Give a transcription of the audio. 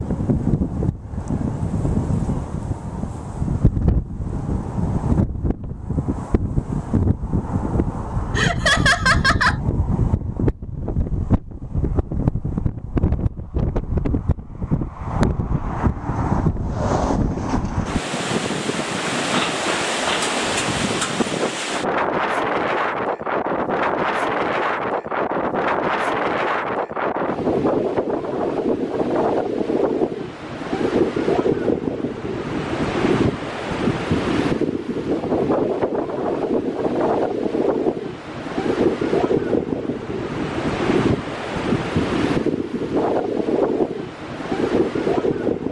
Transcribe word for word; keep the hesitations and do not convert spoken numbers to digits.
(no speech)